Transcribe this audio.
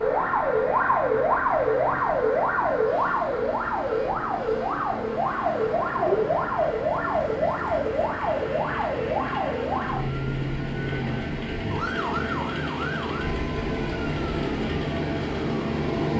(no speech)